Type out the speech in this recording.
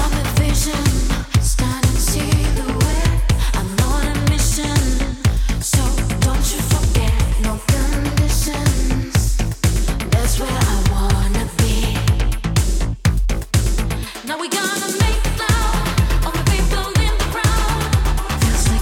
(no speech)